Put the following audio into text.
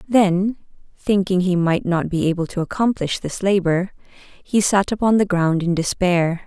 Then, thinking he might not be able to accomplish this labor, he sat upon the ground in despair.